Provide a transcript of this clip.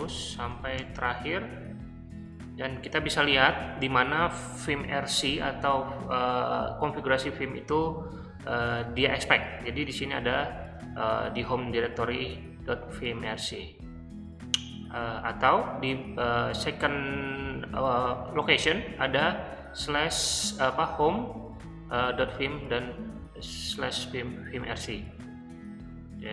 sampai terakhir, dan kita bisa lihat di mana VimRC atau konfigurasi Vim itu dia expect. Jadi di sini ada di home directory.vimrc atau di second location ada /home.vim dan /vimrc.